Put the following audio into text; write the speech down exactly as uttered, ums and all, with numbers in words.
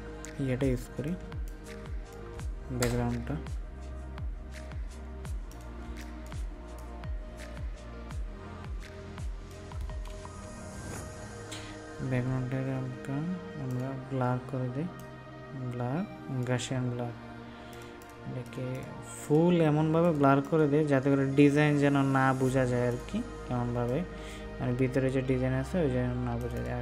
এটা ইউজ করি ব্যাকগ্রাউন্ডটা। ব্যাকগ্রাউন্ডটাকে আমরা ব্লার করে দিই, ব্লার গাসিয়ান ব্লার। এটাকে ফুল এমনভাবে ব্লার করে দিই যাতে করে ডিজাইন যেন না বোঝা যায় আর কি, এমনভাবে মানে ভিতরে যে ডিজাইন আছে ওই যেন না বোঝা যায়।